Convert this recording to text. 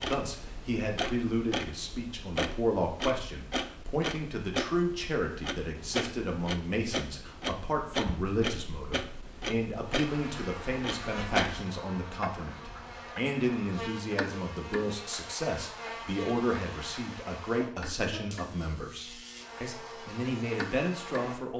Thus he had preluded his speech on the Poor Law question, pointing to the true charity that existed among Masons apart from religious motive, and appealing to the famous benefactions on the continent. And in the enthusiasm of the bill's success, the order had received a great accession of members. And then he made a bench straw for